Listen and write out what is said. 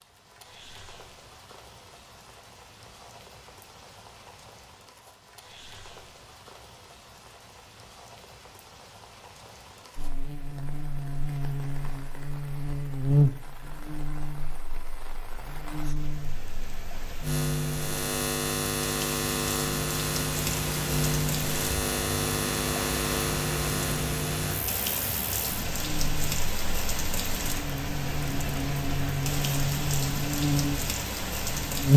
(no speech)